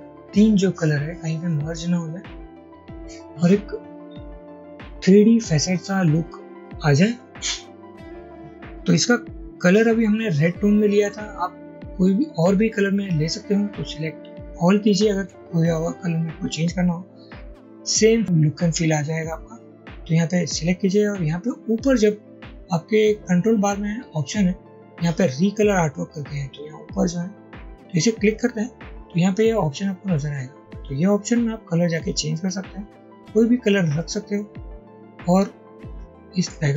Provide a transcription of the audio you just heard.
तीन जो कलर है कहीं पे मर्ज ना हो जाए और एक 3D फैसेट सा लुक आ जाए। तो इसका कलर अभी हमने रेड टोन में लिया था, आप कोई भी और भी कलर में ले सकते हो। तो सिलेक्ट ऑल कीजिए अगर कोई और कलर में कोई चेंज करना हो, सेम लुक एंड फील आ जाएगा आपका। तो यहाँ पे सिलेक्ट कीजिए और यहाँ पे ऊपर जब आपके कंट्रोल बार में ऑप्शन है यहाँ पे रीकलर आर्टवर्क करके है, तो यहाँ ऊपर जो है तो इसे क्लिक करते हैं तो यहाँ पे ये ऑप्शन आपको नजर आएगा। तो ये ऑप्शन में आप कलर जाके चेंज कर सकते हैं, कोई भी कलर रख सकते हो और इस